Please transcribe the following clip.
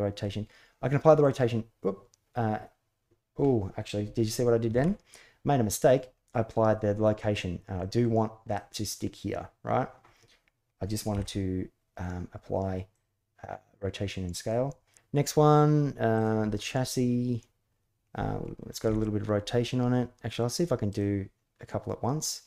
rotation. I can apply the rotation. Actually, did you see what I did then? Made a mistake. I applied the location. I do want that to stick here, right? I just wanted to apply rotation and scale. Next one, the chassis. It's got a little bit of rotation on it. Actually, I'll see if I can do a couple at once.